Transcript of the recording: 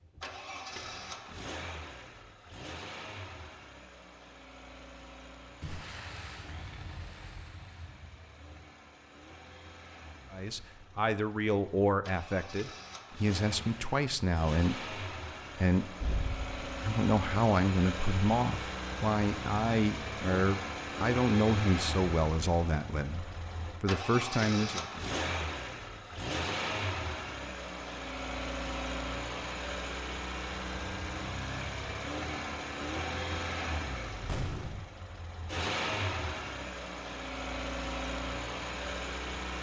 Either real or affected. He has asked me twice now, and I don't know how I'm going to put him off. Why, I don't know him so well as all that, Lynn. For the first time in his life.